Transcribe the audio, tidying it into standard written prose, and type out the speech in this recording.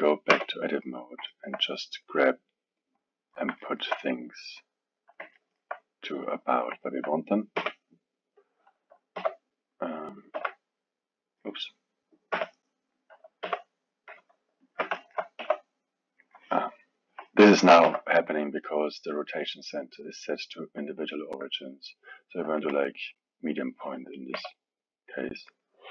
go back to edit mode and just grab and put things to about where we want them. Oops. This is now happening because the rotation center is set to individual origins. So we're going to like medium point in this case.